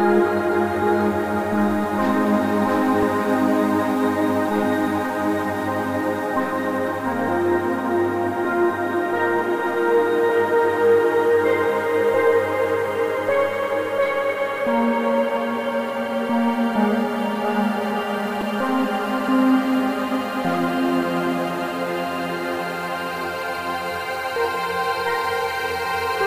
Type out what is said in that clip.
(no speech)